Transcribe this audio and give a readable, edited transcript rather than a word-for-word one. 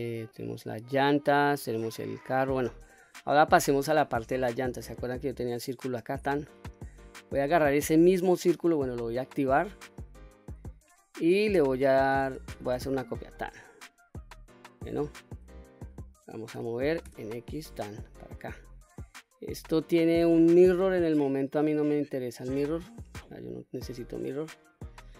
Tenemos las llantas, tenemos el carro. Bueno, ahora pasemos a la parte de las llantas. ¿Se acuerdan que yo tenía el círculo acá? Voy a agarrar ese mismo círculo, bueno, lo voy a activar y le voy a hacer una copia. Bueno, vamos a mover en X para acá. Esto tiene un mirror en el momento, a mí no me interesa el mirror, yo no necesito mirror.